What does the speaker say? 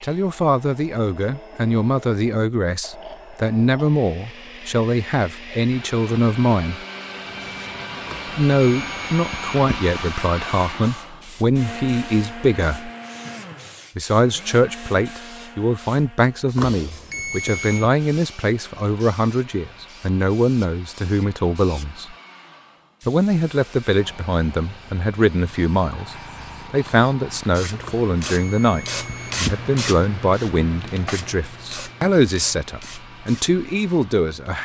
Tell your father the ogre and your mother the ogress that nevermore shall they have any children of mine." "No, not quite yet," replied Halfman, "when he is bigger. Besides church plate, you will find bags of money, which have been lying in this place for over 100 years, and no one knows to whom it all belongs." But when they had left the village behind them and had ridden a few miles, they found that snow had fallen during the night and had been blown by the wind into drifts. "Gallows is set up, and 2 evildoers are